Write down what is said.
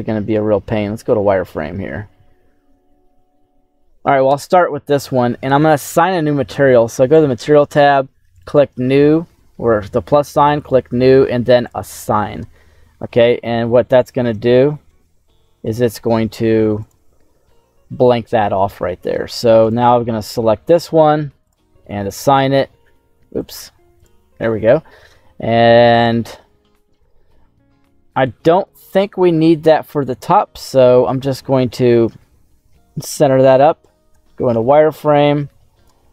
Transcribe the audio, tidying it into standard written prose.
going to be a real pain. Let's go to wireframe here. All right, well, I'll start with this one, and I'm going to assign a new material. So I go to the Material tab, click New, or the plus sign, click New, and then Assign. Okay, and what that's going to do is it's going to blank that off right there. So now I'm going to select this one and assign it. Oops, there we go. And I don't think we need that for the top, so I'm just going to center that up. Go into wireframe,